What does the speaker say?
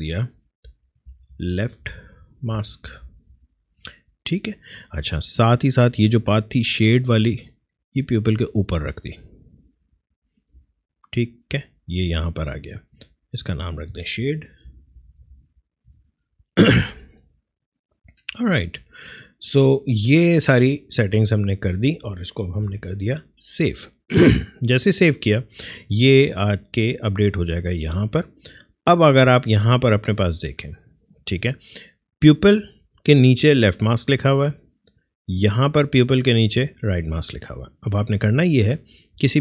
दिया left mask, ठीक है। अच्छा, साथ ही साथ ये जो पाथ थी शेड वाली ये प्यूपिल के ऊपर रख दी, ठीक है। ये यहाँ पर आ गया, इसका नाम रख दें शेड। ऑलराइट, सो ये सारी सेटिंग्स हमने कर दी और इसको अब हमने कर दिया सेव। जैसे सेव किया ये आके अपडेट हो जाएगा यहाँ पर। अब अगर आप यहाँ पर अपने पास देखें, ठीक है, प्यूपिल के नीचे लेफ़्ट मास्क लिखा हुआ है, यहाँ पर प्यूपिल के नीचे राइट मास्क लिखा हुआ है। अब आपने करना ये है किसी